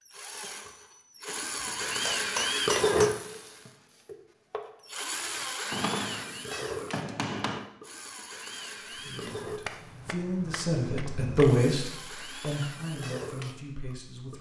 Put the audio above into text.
Feeling the sediment at the waist, and high up from the few paces with